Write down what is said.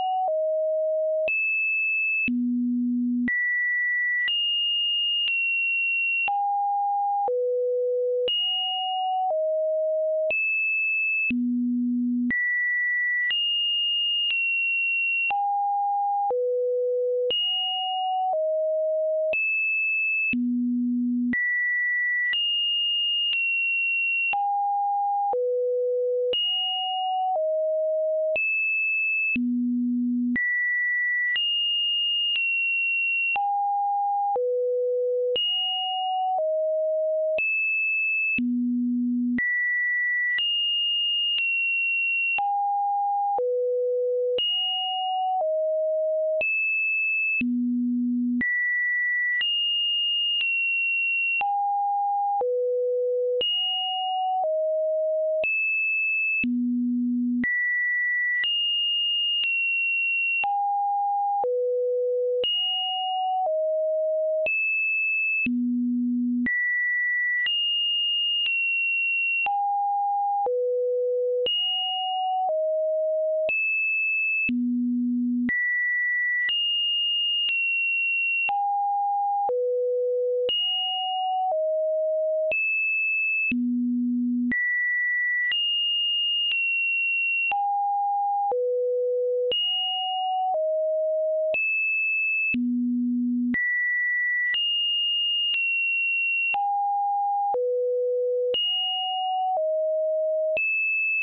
(no speech)